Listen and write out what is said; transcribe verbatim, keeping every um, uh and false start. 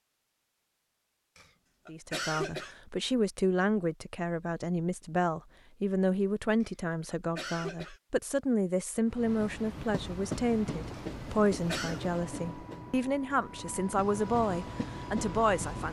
pleased her father, but she was too languid to care about any Mister Bell, even though he were twenty times her godfather. But suddenly this simple emotion of pleasure was tainted, poisoned by jealousy. Even in Hampshire since I was a boy, and to boys I fancy